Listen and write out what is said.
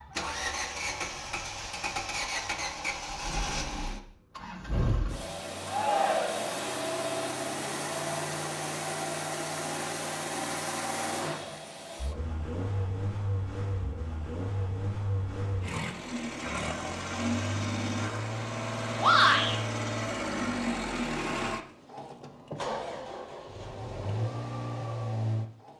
(no speech)